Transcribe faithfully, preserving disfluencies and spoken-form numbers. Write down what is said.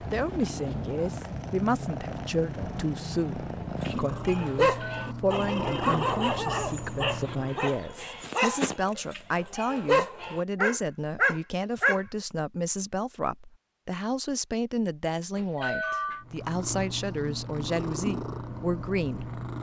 The only thing is, we mustn't have children too soon. Continues, following an unconscious sequence of ideas. Missus Belthrop, I tell you what it is, Edna. You can't afford to snub Missus Belthrop. The house was painted a dazzling white. The outside shutters, or jalousies, were green.